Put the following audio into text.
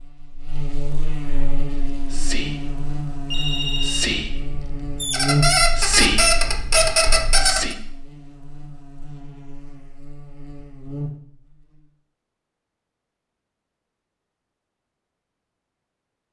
(no speech)